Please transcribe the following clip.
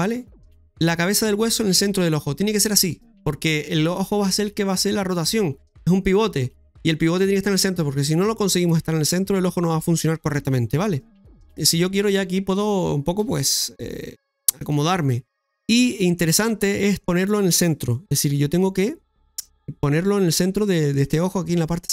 ¿vale? La cabeza del hueso en el centro del ojo. Tiene que ser así, porque el ojo va a ser el que va a hacer la rotación. Es un pivote. Y el pivote tiene que estar en el centro, porque si no lo conseguimos estar en el centro, el ojo no va a funcionar correctamente, ¿vale? Si yo quiero ya aquí puedo un poco pues acomodarme. Y interesante es ponerlo en el centro. Es decir, yo tengo que ponerlo en el centro de este ojo aquí en la parte